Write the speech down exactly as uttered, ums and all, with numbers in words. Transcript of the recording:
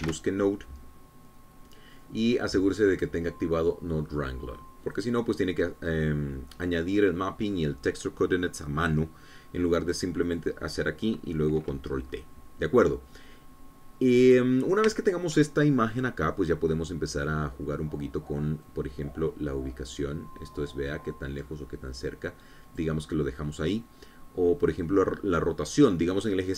busque Node y asegúrese de que tenga activado Node Wrangler, porque si no, pues tiene que eh, añadir el mapping y el texture coordinates a mano en lugar de simplemente hacer aquí y luego control T. ¿De acuerdo? Eh, una vez que tengamos esta imagen acá, pues ya podemos empezar a jugar un poquito con, por ejemplo, la ubicación. Esto es, vea qué tan lejos o qué tan cerca. Digamos que lo dejamos ahí. O, por ejemplo, la rotación. Digamos en el eje